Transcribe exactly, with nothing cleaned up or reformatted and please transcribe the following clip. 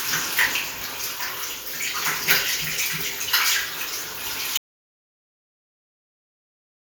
(no speech)